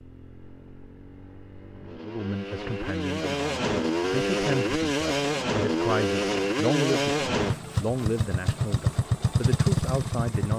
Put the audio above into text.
The woman as companion. They took them to the cries of "Long live the National Guard," but the troops outside did not